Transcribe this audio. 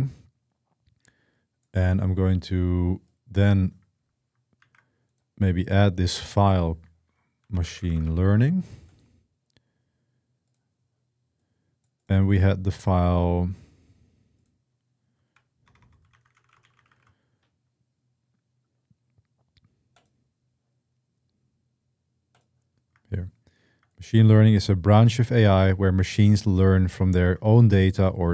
And I'm going to then maybe add this file machine learning. And we had the file here. Machine learning is a branch of AI where machines learn from their own data or